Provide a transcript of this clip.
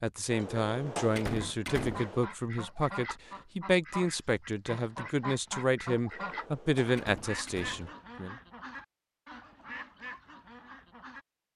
At the same time, drawing his certificate book from his pocket, he begged the inspector to have the goodness to write him a bit of an attestation.